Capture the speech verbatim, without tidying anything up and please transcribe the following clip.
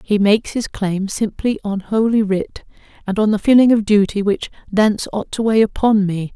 He makes his claim simply on Holy Writ, and on the feeling of duty which thence ought to weigh upon me,